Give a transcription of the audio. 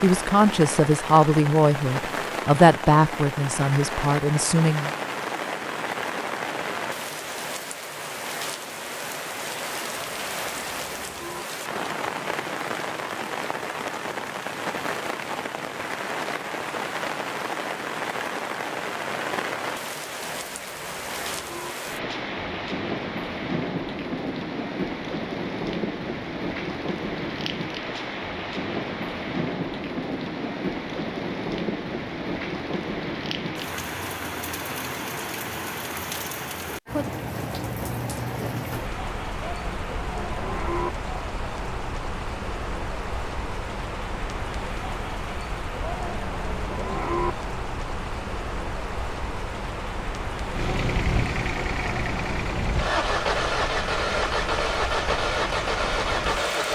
He was conscious of his hobbledehoyhood, of that backwardness on his part in assuming